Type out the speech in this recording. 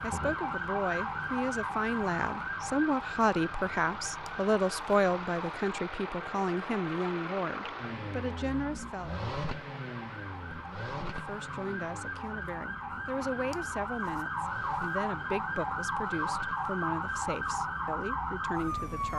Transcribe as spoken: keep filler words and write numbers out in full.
I spoke of the boy. He is a fine lad, somewhat haughty perhaps, a little spoiled by the country people calling him the young lord, but a generous fellow. He first joined us at Canterbury. There was a wait of several minutes, and then a big book was produced from one of the safes. Billy, returning to the chart,